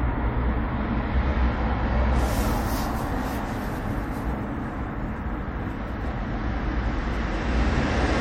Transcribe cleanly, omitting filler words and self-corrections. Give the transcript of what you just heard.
(no speech)